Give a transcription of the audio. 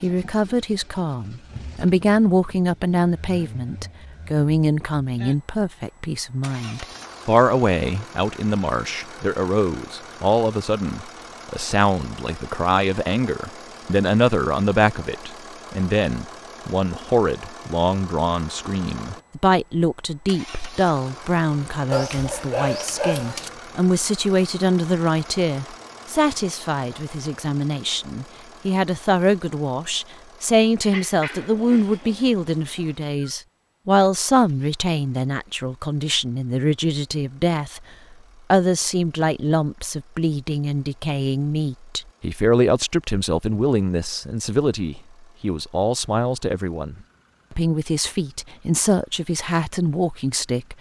He recovered his calm and began walking up and down the pavement, going and coming in perfect peace of mind. Far away, out in the marsh, there arose, all of a sudden, a sound like the cry of anger, then another on the back of it, and then one horrid, long-drawn scream. The bite looked a deep, dull brown colour against the white skin, and was situated under the right ear. Satisfied with his examination, he had a thorough good wash, saying to himself that the wound would be healed in a few days. While some retained their natural condition in the rigidity of death, others seemed like lumps of bleeding and decaying meat. He fairly outstripped himself in willingness and civility. He was all smiles to everyone. With his feet in search of his hat and walking stick,